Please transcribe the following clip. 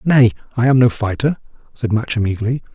"Nay, I am no fighter," said Matcham eagerly.